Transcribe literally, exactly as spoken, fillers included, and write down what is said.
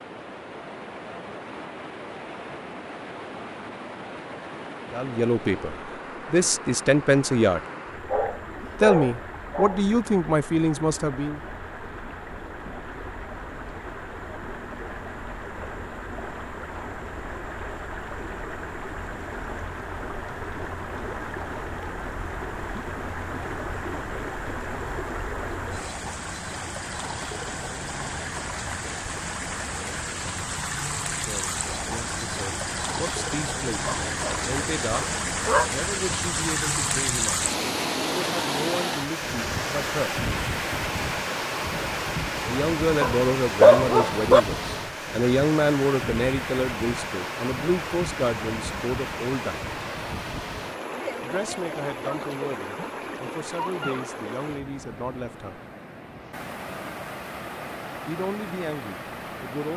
Dull yellow paper. This is ten pence a yard. Tell me, what do you think my feelings must have been? What's these plates? Ain't they dark? Never would she be able to bring him up. She would have no one to look to but her. The young girl had borrowed her grandmother's wedding dress, and a young man wore a canary-coloured waistcoat and a blue postcard coat of old times. The dressmaker had come from Worthing, and for several days the young ladies had not left her. He'd only be angry. It would